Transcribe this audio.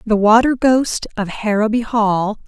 The Water Ghost of Harrowby Hall